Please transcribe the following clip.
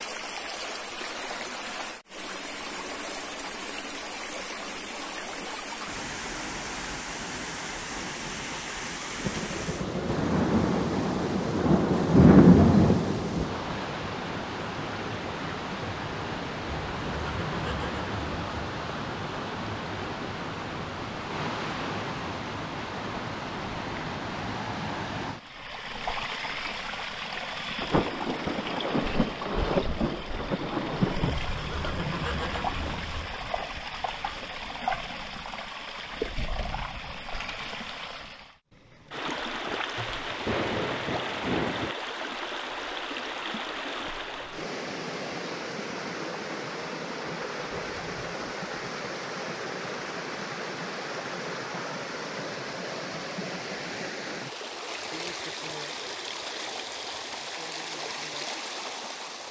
(no speech)